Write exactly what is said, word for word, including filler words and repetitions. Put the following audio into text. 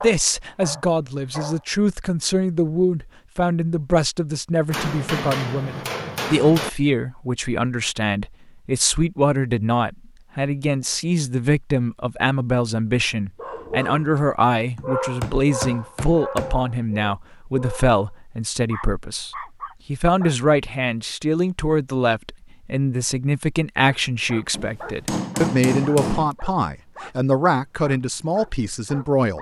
This, as God lives, is the truth concerning the wound found in the breast of this never-to-be-forgotten woman. The old fear, which we understand, if Sweetwater did not, had again seized the victim of Amabel's ambition, and under her eye, which was blazing full upon him now with a fell and steady purpose, he found his right hand stealing toward the left in the significant action she expected. Made into a pot pie, and the rack cut into small pieces and broiled.